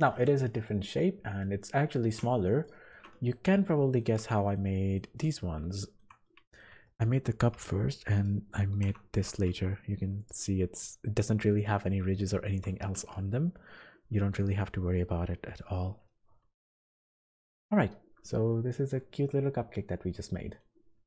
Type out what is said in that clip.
Now it is a different shape and it's actually smaller. You can probably guess how I made these ones. I made the cup first and I made this later. You can see it doesn't really have any ridges or anything else on them. You don't really have to worry about it at all. All right, so this is a cute little cupcake that we just made.